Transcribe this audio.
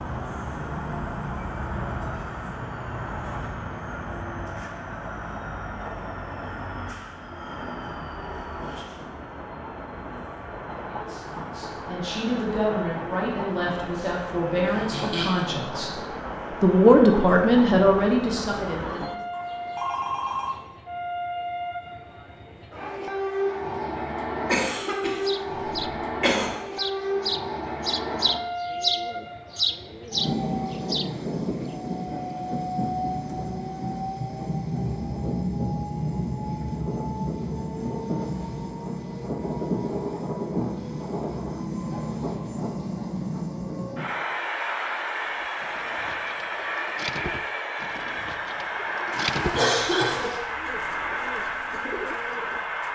And cheated the government right and left without forbearance or conscience. The War Department had already decided